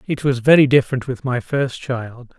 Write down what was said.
It was very different with my first child.